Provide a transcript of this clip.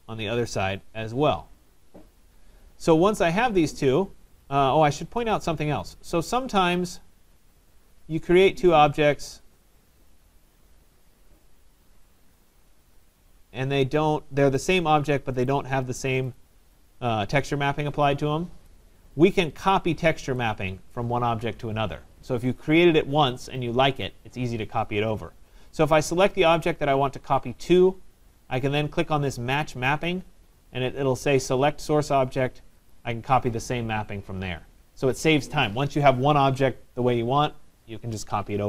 on the other side as well. So once I have these two, I should point out something else. So sometimes you create two objects and they're the same object, but they don't have the same texture mapping applied to them. We can copy texture mapping from one object to another. So if you created it once and you like it, it's easy to copy it over. So if I select the object that I want to copy to, I can then click on this match mapping, and it'll say select source object. I can copy the same mapping from there. So it saves time. Once you have one object the way you want, you can just copy it over.